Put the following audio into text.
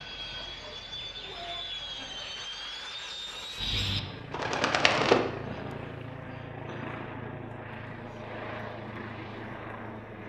(no speech)